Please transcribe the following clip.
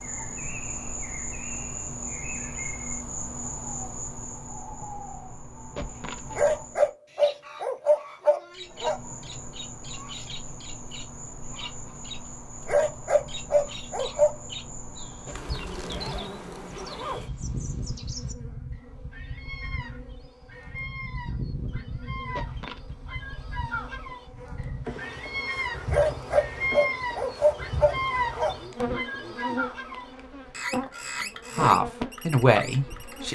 Half, in a way.